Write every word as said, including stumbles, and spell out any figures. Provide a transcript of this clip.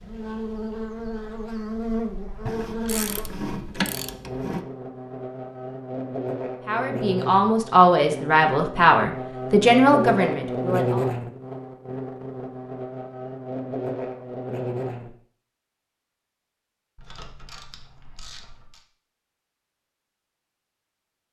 Power being almost always the rival of power, the general government ruled all.